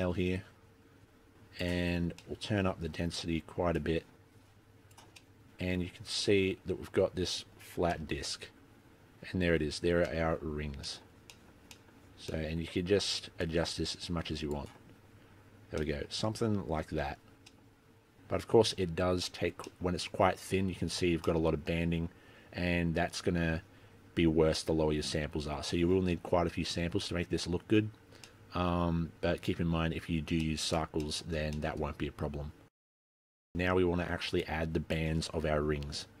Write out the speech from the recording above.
here, and we'll turn up the density quite a bit, and you can see that we've got this flat disc, and there it is. There are our rings. So, and you can just adjust this as much as you want. There we go, something like that. But of course it does take, when it's quite thin, you can see you've got a lot of banding, and that's going to be worse the lower your samples are. So you will need quite a few samples to make this look good. But keep in mind, if you do use circles, then that won't be a problem. Now we want to actually add the bands of our rings.